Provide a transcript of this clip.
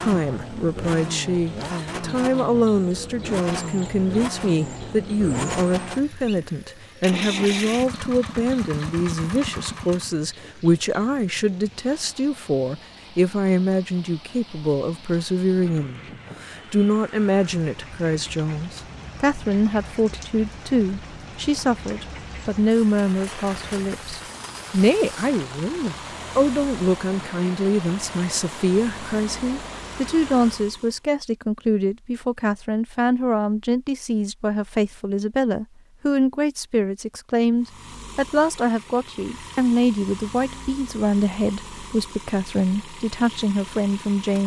"Time," replied she. "Time alone, Mr. Jones, can convince me that you are a true penitent, and have resolved to abandon these vicious courses, which I should detest you for, if I imagined you capable of persevering in. Do not imagine it," cries Jones. Catherine had fortitude too. She suffered, but no murmur passed her lips. "Nay, I will." "Oh, don't look unkindly thus, my Sophia," cries he. The two dances were scarcely concluded before Catherine found her arm gently seized by her faithful Isabella, who in great spirits exclaimed, "At last I have got you, young lady with the white beads around the head," whispered Catherine, detaching her friend from James.